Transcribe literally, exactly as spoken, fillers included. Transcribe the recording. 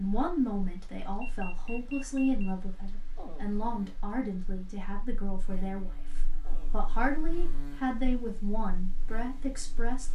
In one moment they all fell hopelessly in love with her, and longed ardently to have the girl for their wife. But hardly had they with one breath expressed